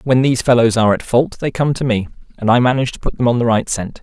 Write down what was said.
When these fellows are at fault, they come to me, and I manage to put them on the right scent.